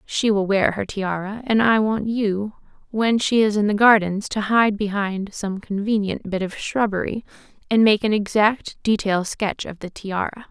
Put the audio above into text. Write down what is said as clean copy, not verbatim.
She will wear her tiara, and I want you, when she is in the gardens, to hide behind some convenient bit of shrubbery and make an exact detail sketch of the tiara.